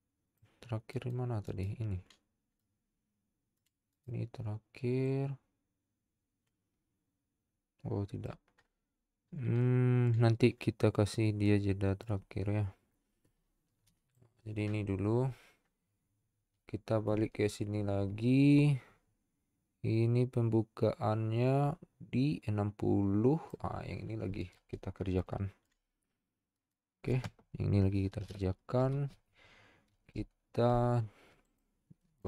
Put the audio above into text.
Terakhir mana tadi? Ini terakhir. Oh tidak. Nanti kita kasih dia jeda terakhir ya. Jadi ini dulu. Kita balik ke sini lagi. Ini pembukaannya di 60. Yang ini lagi kita kerjakan. Oke, ini lagi kita kerjakan. Kita